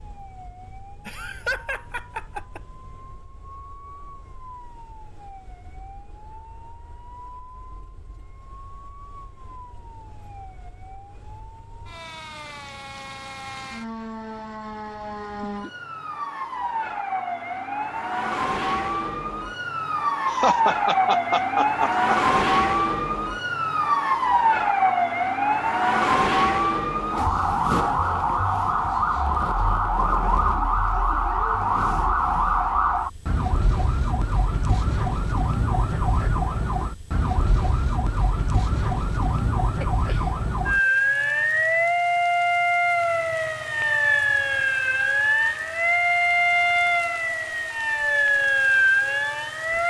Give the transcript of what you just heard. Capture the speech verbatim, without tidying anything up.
(no speech)